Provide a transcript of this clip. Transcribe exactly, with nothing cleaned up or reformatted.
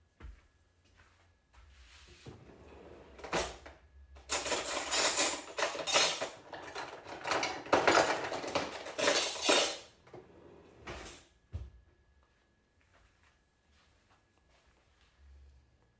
(no speech)